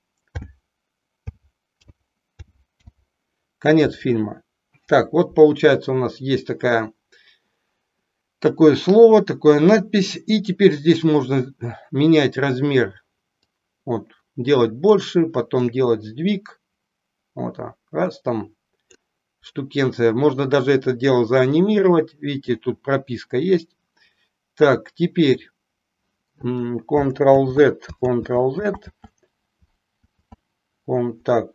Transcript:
Конец фильма. Так, вот получается у нас есть такое слово, такая надпись. И теперь здесь можно менять размер. Вот, делать больше, потом делать сдвиг. Вот, раз там штукенция. Можно даже это дело заанимировать. Видите, тут прописка есть. Так, теперь Ctrl-Z, Ctrl-Z. Так,